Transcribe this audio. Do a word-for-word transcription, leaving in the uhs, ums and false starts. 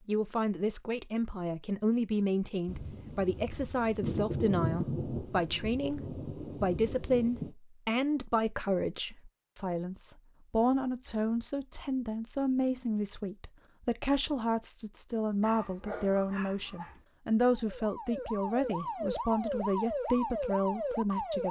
you will find that this great empire can only be maintained by the exercise of self-denial, by training, by discipline, and by courage. Silence, born on a tone so tender and so amazingly sweet, that casual hearts stood still and marvelled at their own emotion, and those who felt deeply already responded with a yet deeper thrill to the magic of